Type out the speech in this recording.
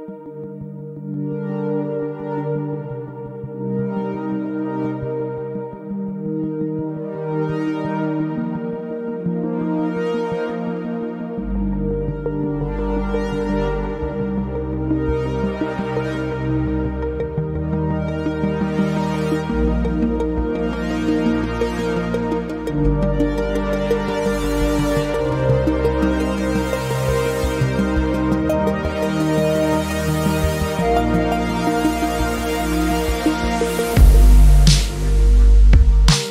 (no speech)